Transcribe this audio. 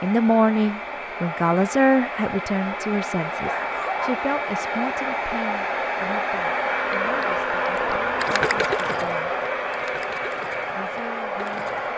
In the morning, when Gulizar had returned to her senses, she felt a smarting pain in her back and noticed that her arm was there. Gulizar